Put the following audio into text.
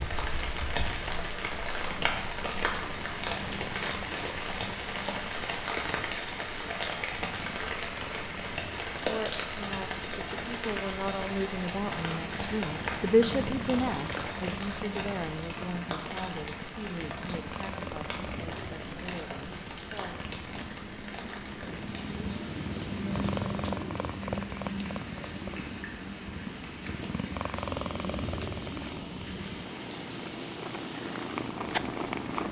But perhaps if the people were not all moving about in the next street. The bishop had been asked, as M. de Baron was one who found it expedient to make sacrifices to this respectability, but